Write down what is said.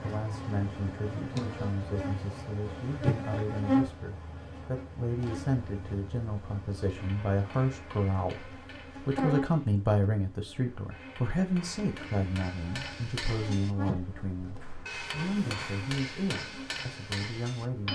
The last mentioned tribute to the charms of Mrs. Slade usually uttered in a whisper, but the lady assented to the general proposition by a harsh growl, which was accompanied by a ring at the street door. "For heaven's sake," cried Madeline, interposing in a line between them. "Remember, sir, he is ill." Possibly the young lady